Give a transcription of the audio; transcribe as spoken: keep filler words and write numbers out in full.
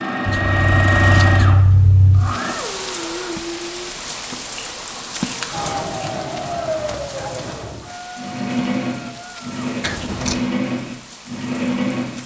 (no speech)